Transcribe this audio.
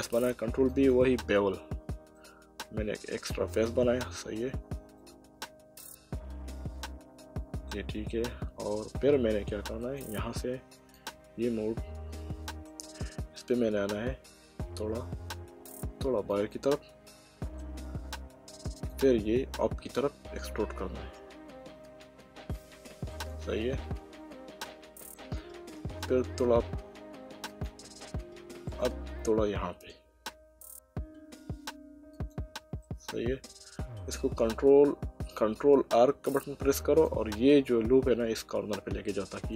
बनाया, control B, वही bevel, मैंने एक एक्स्ट्रा फेस बनाया, सही है, ये ठीक है। और फिर मैंने क्या करना है, यहाँ से ये मोड, इस पर मैंने आना है थोड़ा बाहर की तरफ, फिर ये अप की तरफ एक्सट्रूड करना है, सही है। फिर थोड़ा यहाँ पे, सही है। इसको कंट्रोल R का बटन प्रेस करो और ये जो लूप है ना इस कॉर्नर पे लेके जाओ ताकि